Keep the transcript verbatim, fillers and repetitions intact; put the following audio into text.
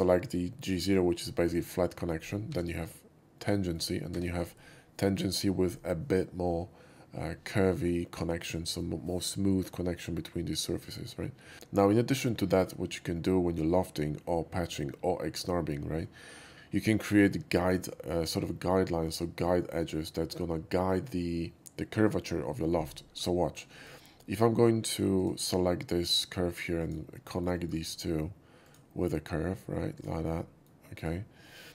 select the G zero, which is basically flat connection. Then you have tangency, and then you have tangency with a bit more uh, curvy connection, some more smooth connection between these surfaces, right? Now, in addition to that, what you can do when you're lofting or patching or exnarbing, right, you can create guide, uh, sort of guidelines or guide edges that's gonna guide the the curvature of your loft. So watch, if I'm going to select this curve here and connect these two with a curve, right, like that, okay,